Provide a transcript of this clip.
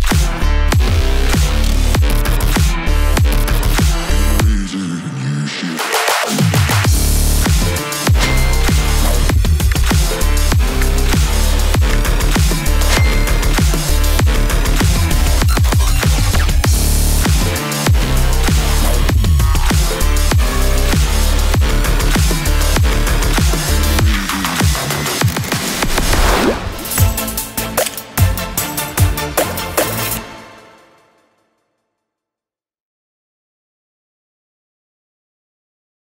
(no speech)